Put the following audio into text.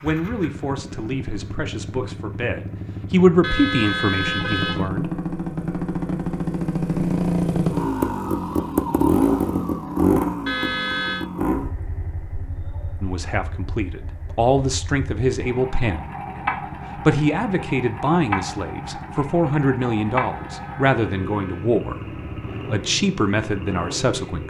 When really forced to leave his precious books for bed, he would repeat the information he had learned. And was half completed, all the strength of his able pen. But he advocated buying the slaves for $400 million rather than going to war, a cheaper method than our subsequent